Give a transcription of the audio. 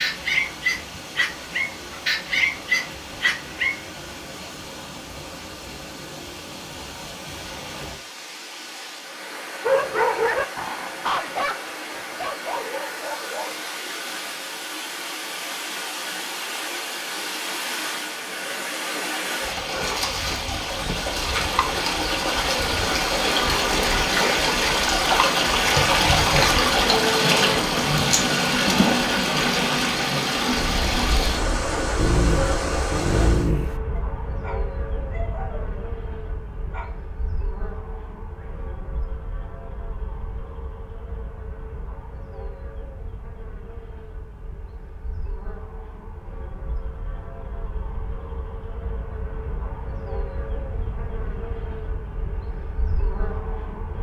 (no speech)